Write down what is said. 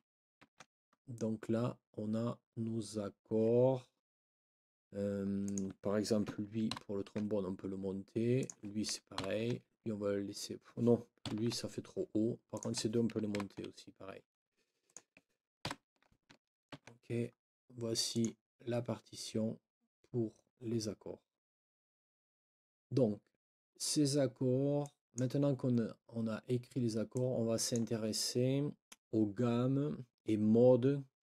Donc là, on a nos accords. Par exemple, lui, pour le trombone, on peut le monter. Lui, c'est pareil. Lui, on va le laisser. Non, lui, ça fait trop haut. Par contre, ces deux, on peut les monter aussi, pareil. Ok, voici la partition pour les accords. Donc, ces accords, maintenant qu'on a écrit les accords, on va s'intéresser aux gammes et modes